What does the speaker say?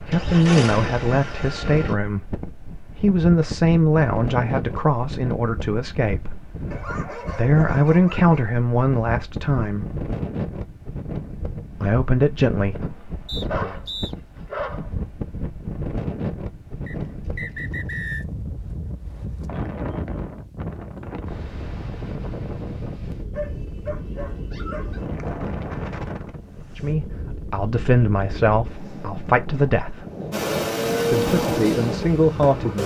Captain Nemo had left his stateroom. He was in the same lounge I had to cross in order to escape. There I would encounter him one last time. I opened it gently. I'll defend myself. I'll fight to the death. Simplicity and single-heartedness